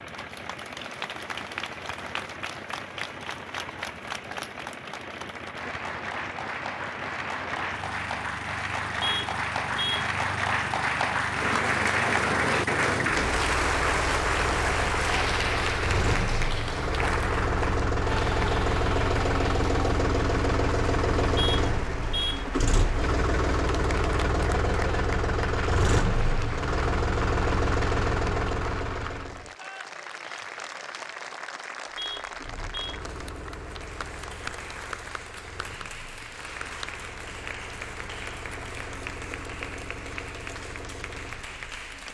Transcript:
(no speech)